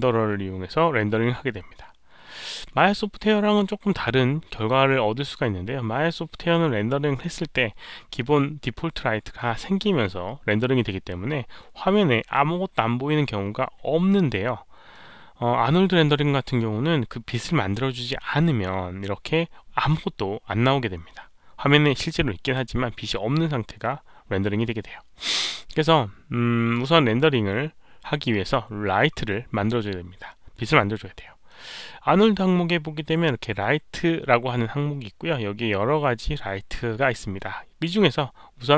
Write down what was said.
렌더러를 이용해서 렌더링을 하게 됩니다. 마야소프트웨어랑은 조금 다른 결과를 얻을 수가 있는데요. 마야소프트웨어는 렌더링을 했을 때 기본 디폴트 라이트가 생기면서 렌더링이 되기 때문에 화면에 아무것도 안 보이는 경우가 없는데요. 아놀드 렌더링 같은 경우는 그 빛을 만들어주지 않으면 이렇게 아무것도 안 나오게 됩니다. 화면에 실제로 있긴 하지만 빛이 없는 상태가 렌더링이 되게 돼요. 그래서 우선 렌더링을 하기 위해서 라이트를 만들어줘야 됩니다. 빛을 만들어줘야 돼요. 아놀드 항목에 보게 되면 이렇게 라이트라고 하는 항목이 있고요. 여기에 여러가지 라이트가 있습니다. 이 중에서 우선